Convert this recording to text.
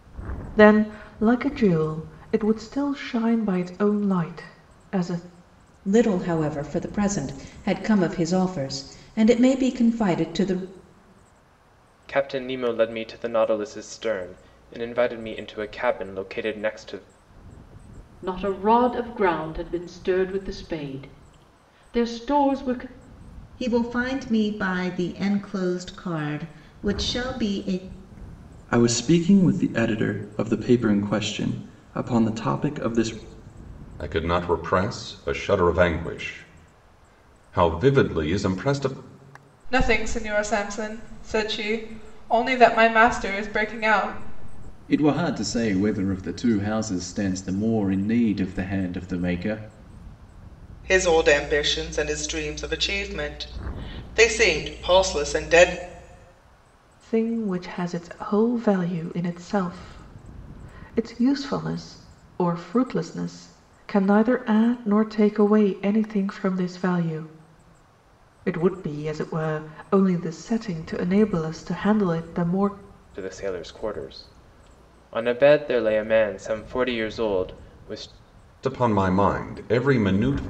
then like a jewel it would still shine by its own light, as a... Little, however, for the present, had come of his offers, and it may be confided to the... Captain Nemo led me to the Nautilus's stern, and invited me into a cabin located next to... Not a rod of ground had been stirred with the spade. Their stores were... He will find me by the enclosed card, which shall be a... I was speaking with the editor of the paper in question upon the topic of this... I could not repress a shudder of anguish. How vividly is impressed of... Nothing, Senora Samson, said she, only that my master is breaking out. It were hard to say whether of the two houses stands the more in need of the hand of the Maker. His old ambitions and his dreams of achievement, they seemed pulseless and dead. Thing which has its whole value in itself. Its usefulness, or fruitlessness, can neither add nor take away anything from this value. It would be, as it were, only the setting to enable us to handle it the more... To the sailors' quarters. On a bed there lay a man some 40 years old, with... Upon my mind, every minute...